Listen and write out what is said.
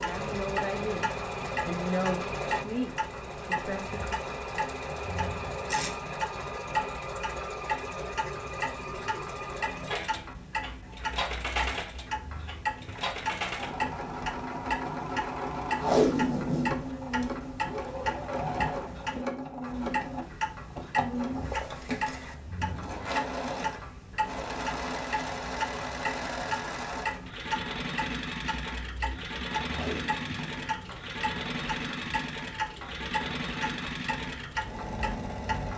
I already know what I do. And you know me. You press the